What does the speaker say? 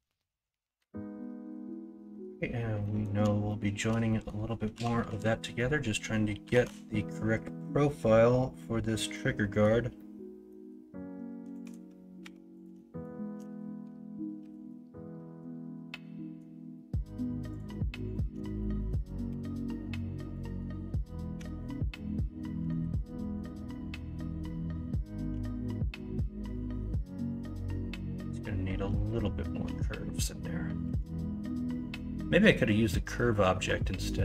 And we know we'll be joining a little bit more of that together, just trying to get the correct profile for this trigger guard. It's going to need a little bit more curves in there. Maybe I could have used a curve object instead.